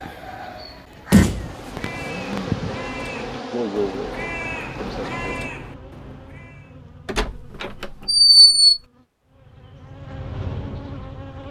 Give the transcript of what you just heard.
Whoa.